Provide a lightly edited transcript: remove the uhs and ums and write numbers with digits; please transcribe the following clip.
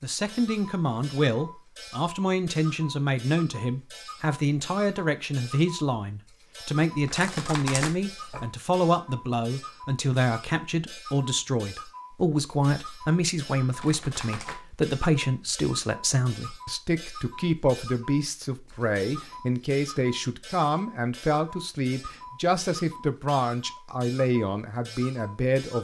The second in command will, after my intentions are made known to him, have the entire direction of his line to make the attack upon the enemy and to follow up the blow until they are captured or destroyed. All was quiet, and Mrs. Weymouth whispered to me that the patient still slept soundly. Stick to keep off the beasts of prey in case they should come, and fell to sleep just as if the branch I lay on had been a bed of